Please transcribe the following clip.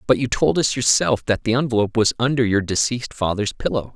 But you told us yourself that the envelope was under your deceased father's pillow.